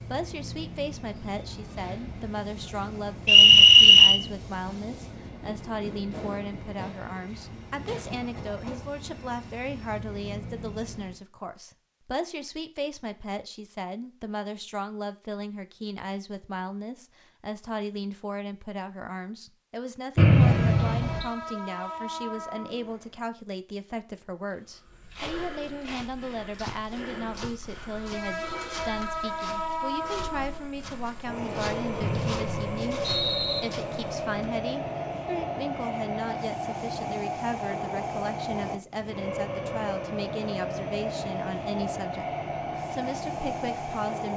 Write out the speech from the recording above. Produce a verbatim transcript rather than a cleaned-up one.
"Bless your sweet face, my pet," she said, the mother's strong love filling her keen eyes with mildness, as Toddy leaned forward and put out her arms. At this anecdote, his lordship laughed very heartily, as did the listeners, of course. "Bless your sweet face, my pet," she said, the mother's strong love filling her keen eyes with mildness, as Toddy leaned forward and put out her arms. It was nothing more than a blind prompting now, for she was unable to calculate the effect of her words. Hetty had laid her hand on the letter, but Adam did not loose it till he had done speaking. "Will you contrive for me to walk out in the garden and bid with you this evening, if it keeps fine, Hetty?" Winkle had not yet sufficiently recovered the recollection of his evidence at the trial to make any observation on any subject. So Mister Pickwick paused and